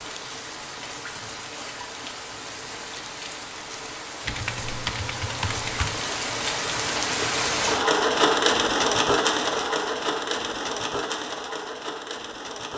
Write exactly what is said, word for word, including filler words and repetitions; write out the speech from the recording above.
(no speech)